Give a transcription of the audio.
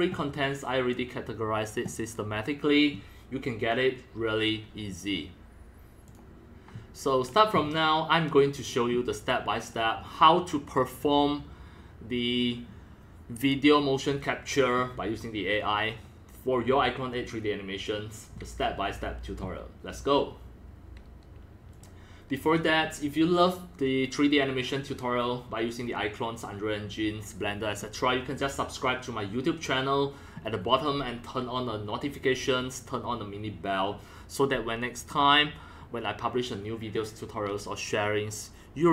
Free contents, I already categorized it systematically. You can get it really easy. So start from now, I'm going to show you the step-by-step how to perform the video motion capture by using the AI for your Icon 8 3D animations, the step-by-step tutorial. Let's go. Before that, if you love the 3D animation tutorial by using the iClones, Unreal Engines, Blender, etc., you can just subscribe to my YouTube channel at the bottom and turn on the notifications, turn on the mini bell, so that when next time when I publish a new videos, tutorials, or sharings, you